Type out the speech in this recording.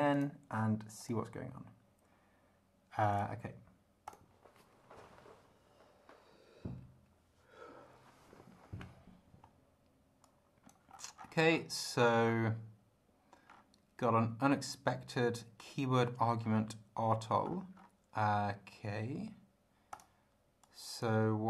in and see what's going on. Okay. Okay, so got an unexpected keyword argument RTOL. Okay, so